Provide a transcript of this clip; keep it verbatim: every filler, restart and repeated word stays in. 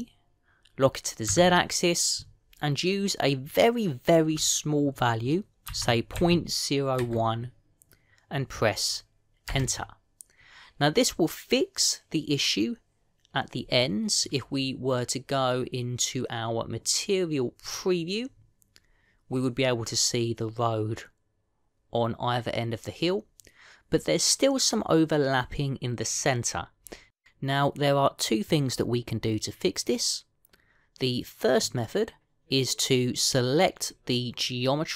look to the z-axis, and use a very, very small value, say zero point zero one, and press enter. Now this will fix the issue at the ends. If we were to go into our material preview, we would be able to see the road on either end of the hill, but there's still some overlapping in the center. Now there are two things that we can do to fix this. The first method is to select the geometry